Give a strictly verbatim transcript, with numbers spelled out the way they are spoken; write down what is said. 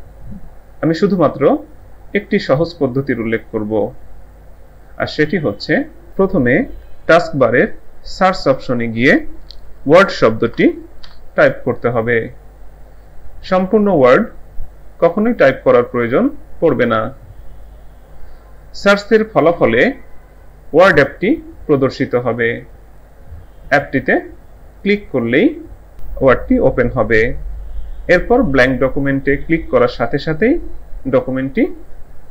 আমি শুধুমাত্র একটি সহজ পদ্ধতির উল্লেখ করব, আর সেটি হচ্ছে প্রথমে টাস্কবারের সার্চ অপশনে গিয়ে ওয়ার্ড শব্দটি টাইপ করতে হবে। সম্পূর্ণ ওয়ার্ড কখনোই টাইপ করার প্রয়োজন পড়বে না। সার্চের ফলাফলে ওয়ার্ড অ্যাপটি প্রদর্শিত হবে। অ্যাপটিতে ক্লিক করলেই ওয়ার্ডটি ওপেন হবে। এরপর ব্ল্যাঙ্ক ডকুমেন্টে ক্লিক করার সাথে সাথেই ডকুমেন্টটি